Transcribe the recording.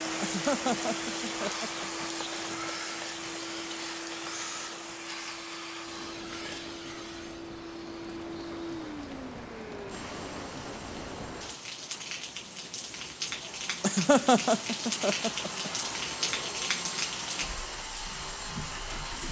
(no speech)